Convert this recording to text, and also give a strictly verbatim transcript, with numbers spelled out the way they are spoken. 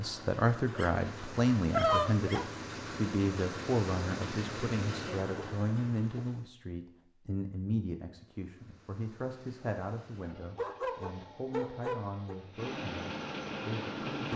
that Arthur Gride plainly apprehended it to be the forerunner of his putting his threat of throwing him into the street in immediate execution, for he thrust his head out of the window, and holding tight on with both hands,